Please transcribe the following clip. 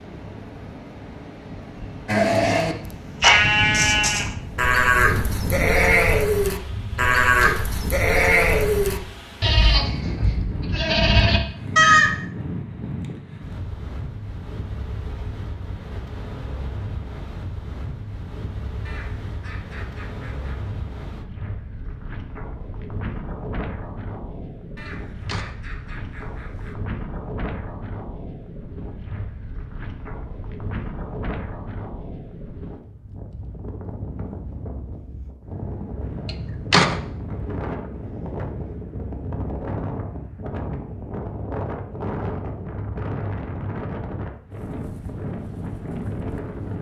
(no speech)